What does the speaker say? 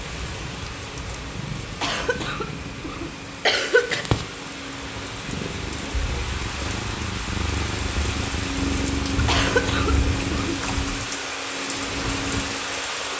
(no speech)